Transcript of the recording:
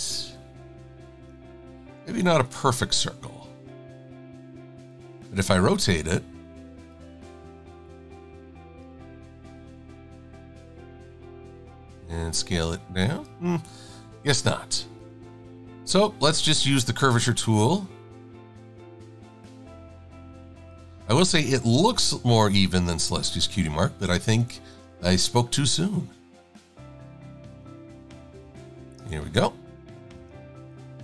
maybe not a perfect circle. But if I rotate it, and scale it down, guess not. So let's just use the curvature tool. I will say it looks more even than Celestia's Cutie Mark, but I think I spoke too soon. Here we go.